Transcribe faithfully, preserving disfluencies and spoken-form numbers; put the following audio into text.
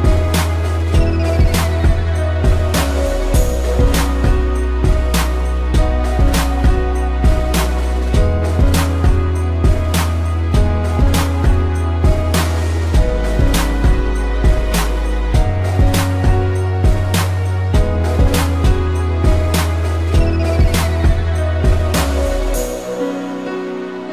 (no speech)